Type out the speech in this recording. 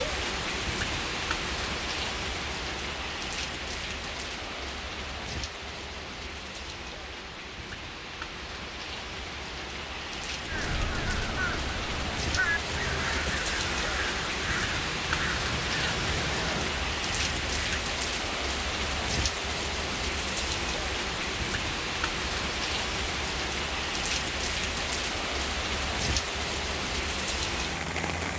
(no speech)